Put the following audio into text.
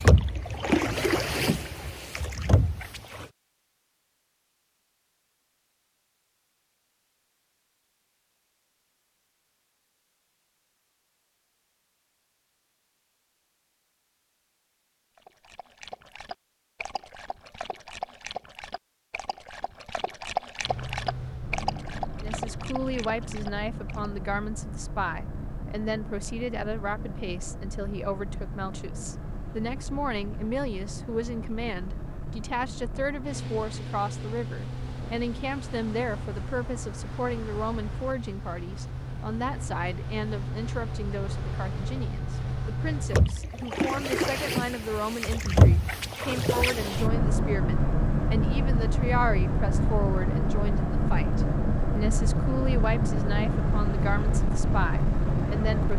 Coolly wiped his knife upon the garments of the spy, and then proceeded at a rapid pace until he overtook Malchus. The next morning, Emilius, who was in command, detached a third of his force across the river, and encamped them there for the purpose of supporting the Roman foraging parties on that side and of interrupting those of the Carthaginians. The princeps, who formed the second line of the Roman infantry, came forward and joined the spearmen, and even the triarii pressed forward and joined in the fight. Nessus coolly wiped his knife upon the garments of the spy, and then